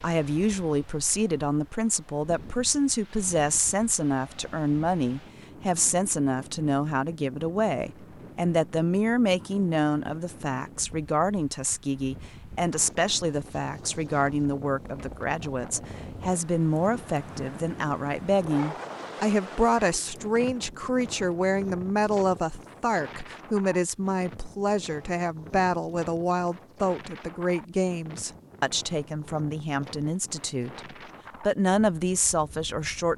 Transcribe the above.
I have usually proceeded on the principle that persons who possess sense enough to earn money have sense enough to know how to give it away, and that the mere making known of the facts regarding Tuskegee, and especially the facts regarding the work of the graduates, has been more effective than outright begging. I have brought a strange creature wearing the metal of a Thark, whom it is my pleasure to have battle with a wild thoat at the great games. Much taken from the Hampton Institute. But none of these selfish or short